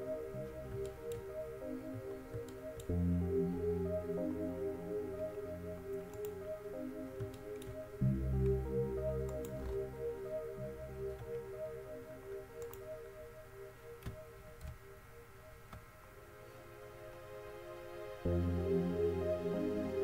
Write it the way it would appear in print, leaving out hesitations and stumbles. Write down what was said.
(no speech)